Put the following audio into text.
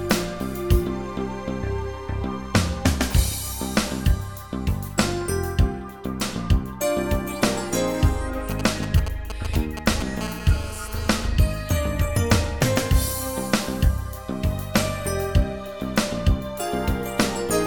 (no speech)